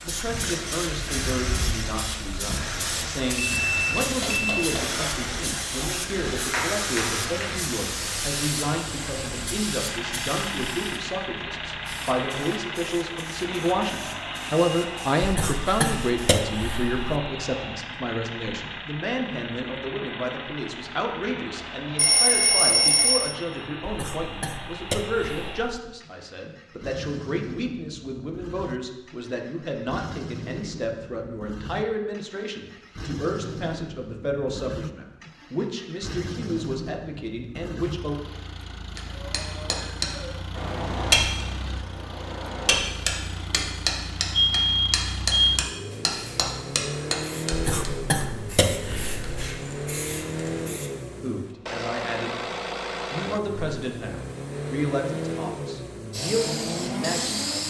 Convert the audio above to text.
The president earnestly urged the adoption zone, saying, "What will the people of the country think when they hear that the collector of the state of New York has resigned because of an injustice done to a group of suffragists by the police officials of the city of Washington? However, I am profoundly grateful to you for your prompt acceptance of my resignation. The manhandling of the women by the police was outrageous, and the entire trial before a judge of your own appointment was a perversion of justice," I said. "But that your great weakness with women voters was that you had not taken any step throughout your entire administration to urge the passage of the federal suffrage map, which Mr. Hughes was advocating and which President now, re-elected to office. Yield to magnitude